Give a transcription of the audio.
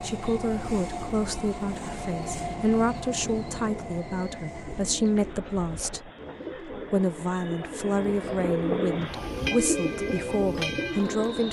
She pulled her hood closely about her face and wrapped her shawl tightly about her as she met the blast, when a violent flurry of rain and wind whistled before her and drove in